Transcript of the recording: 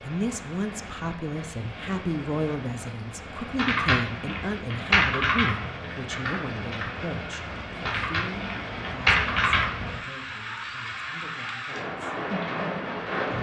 and this once populous and happy royal residence quickly became an uninhabited ruin, which no one dared approach.